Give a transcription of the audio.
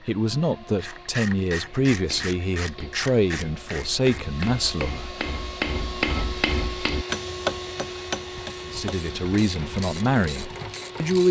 It was not that 10 years previously he had betrayed and forsaken Maslova. He considered it a reason for not marrying.